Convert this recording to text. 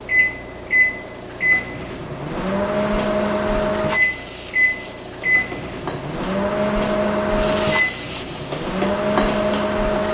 (no speech)